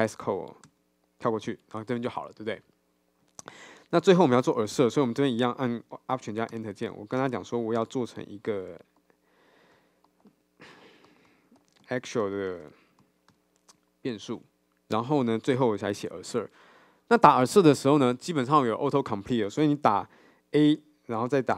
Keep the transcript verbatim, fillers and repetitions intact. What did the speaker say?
S code 跳过去，然后这边就好了，对不对？那最后我们要做耳设，所以我们这边一样按 Option 加 Enter 键。我跟他讲说我要做成一个 actual 的变数，然后呢，最后我才写耳设。那打耳设的时候呢，基本上有 auto complete， 所以你打 A， 然后再打